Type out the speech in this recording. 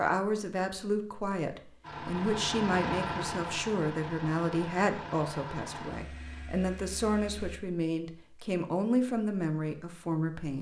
hours of absolute quiet, in which she might make herself sure that her malady had also passed away, and that the soreness which remained came only from the memory of former pain.